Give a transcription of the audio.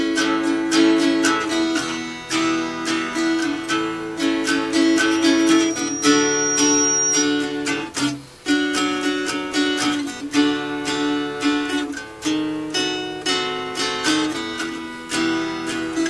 (no speech)